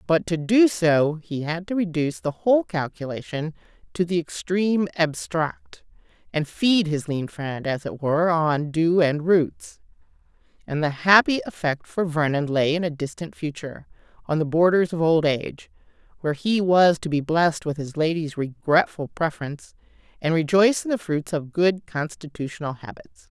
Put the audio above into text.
But to do so, he had to reduce the whole calculation to the extreme abstract and feed his lean friend, as it were, on dew and roots. And the happy effect for Vernon lay in a distant future, on the borders of old age, where he was to be blessed with his lady's regretful preference and rejoice in the fruits of good constitutional habits.